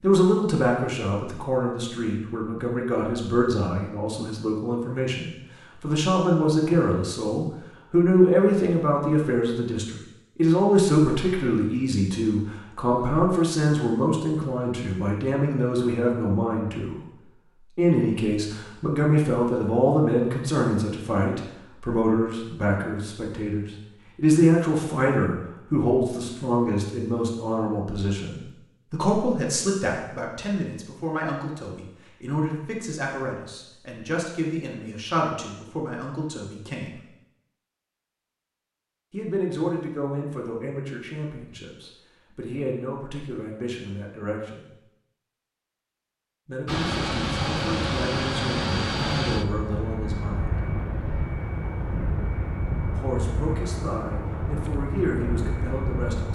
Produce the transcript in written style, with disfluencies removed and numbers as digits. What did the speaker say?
There was a little tobacco shop at the corner of the street where Montgomery got his bird's eye and also his local information, for the shopman was a garrulous soul who knew everything about the affairs of the district. It is always so particularly easy to compound for sins we're most inclined to by damning those we have no mind to. In any case, Montgomery felt that of all the men concerned in such a fight, promoters, backers, spectators, it is the actual fighter who holds the strongest and most honorable position. The corporal had slipped out about 10 minutes before my Uncle Toby in order to fix his apparatus and just give the enemy a shot or two before my Uncle Toby came. He had been exhorted to go in for the amateur championships, but he had no particular ambition in that direction. Medical assistance over a little on his mind. The horse broke his thigh, and for a year he was compelled to rest on